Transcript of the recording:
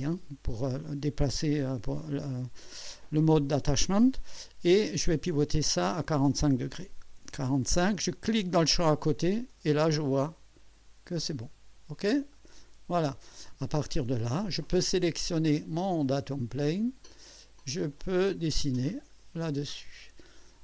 pour déplacer le mode d'attachement, et je vais pivoter ça à 45 degrés. 45, je clique dans le champ à côté et là je vois que c'est bon. Ok, voilà. À partir de là, je peux sélectionner mon datum plane, je peux dessiner là-dessus.